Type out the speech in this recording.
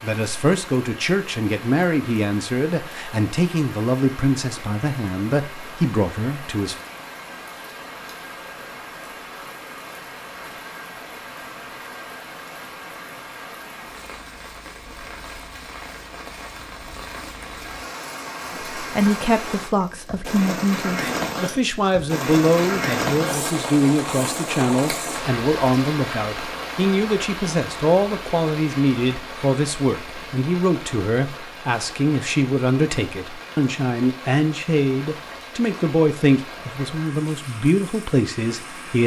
"Let us first go to church and get married," he answered, and taking the lovely princess by the hand, he brought her to his and he kept the flocks of King Admetus. The fishwives of below had heard what was doing across the channel and were on the lookout. He knew that she possessed all the qualities needed for this work, and he wrote to her, asking if she would undertake it. Sunshine and shade, to make the boy think it was one of the most beautiful places he